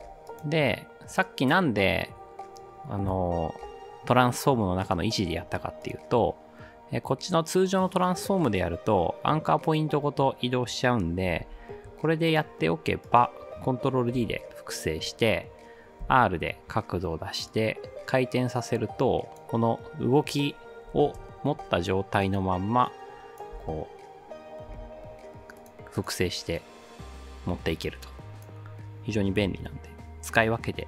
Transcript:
で、さっきなんで、トランスフォームの中の維持でやったかっていうと、こっちの通常のトランスフォームでやると、アンカーポイントごと移動しちゃうんで、これでやっておけば、コントロール D で複製して、R で角度を出して、回転させると、この動きを持った状態のまんま、こう、複製して持っていけると。非常に便利なんで、使い分けて